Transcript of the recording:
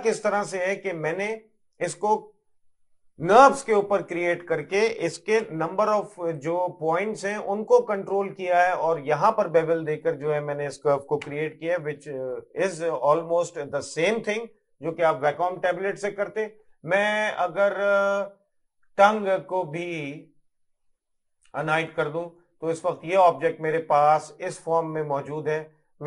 किस तरह से है कि मैंने इसको नर्व्स के ऊपर क्रिएट करके इसके नंबर ऑफ जो पॉइंट्स हैं उनको कंट्रोल किया है और यहां पर बेवल देकर जो है मैंने इस कर्व को क्रिएट किया, which is almost the same thing जो कि आप वैकॉम टैबलेट से करते। मैं अगर टंग को भी अनहाइड कर दूं तो इस वक्त ये ऑब्जेक्ट मेरे पास इस फॉर्म में मौजूद है।